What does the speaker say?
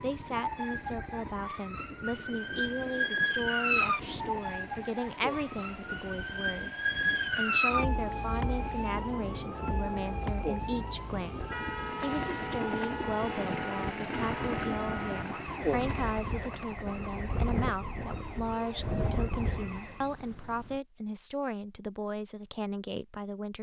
They sat in a circle about him, listening eagerly to story after story, forgetting everything but the boy's words, and showing their fondness and admiration for the romancer in each glance. He was a sturdy, well-built lad with tousled yellow hair, frank eyes with a twinkle in them, and a mouth that was large and betokened humor. And prophet and historian to the boys of the Canongate by the winter